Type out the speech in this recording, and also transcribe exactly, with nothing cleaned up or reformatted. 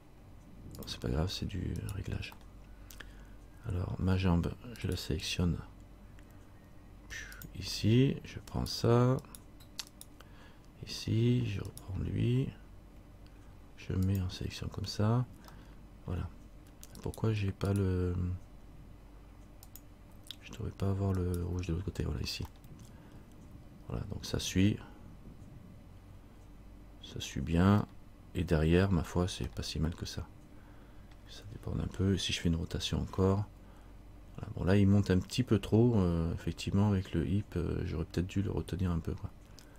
C'est pas grave, c'est du réglage. Alors ma jambe, je la sélectionne ici, je prends ça, ici, je reprends lui, je mets en sélection comme ça, voilà. Pourquoi j'ai pas le... Je devrais pas avoir le rouge de l'autre côté, voilà ici. Voilà, donc ça suit, ça suit bien, et derrière, ma foi, c'est pas si mal que ça. Ça dépend un peu. Si je fais une rotation encore, voilà. Bon là il monte un petit peu trop, euh, effectivement avec le hip, euh, j'aurais peut-être dû le retenir un peu, quoi.